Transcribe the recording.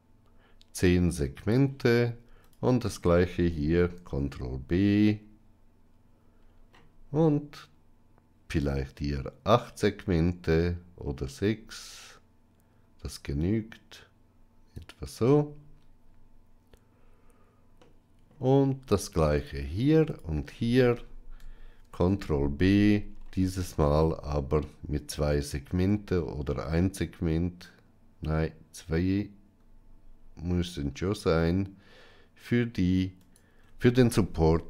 10 Segmente und das gleiche hier, Ctrl B und vielleicht hier 8 Segmente oder 6, das genügt, etwa so. Und das gleiche hier und hier, Ctrl B, dieses Mal aber mit 2 Segmente oder ein Segment, nein, 2 müssen schon sein, für den Support